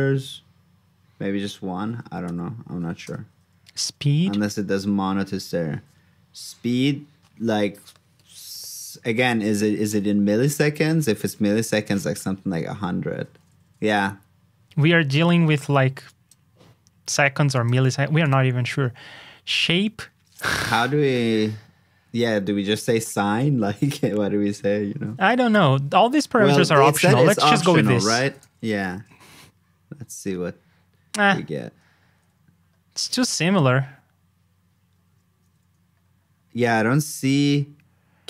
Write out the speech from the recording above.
Maybe just one. I don't know. I'm not sure. Speed? Unless it does mono to stereo. Speed, like, again, is it in milliseconds? If it's milliseconds, like something like 100. Yeah. We are dealing with like seconds or milliseconds. We are not even sure. Shape? How do we... Yeah, do we just say sine? Like, what do we say, you know? I don't know. All these parameters are optional. Let's just go with this. Right? Yeah. Let's see what we get. It's too similar. Yeah, I don't see